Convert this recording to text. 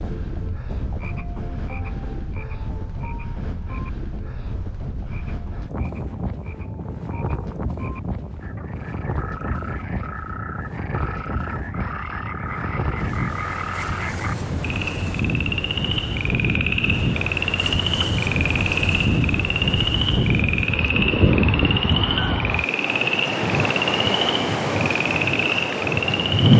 (no speech)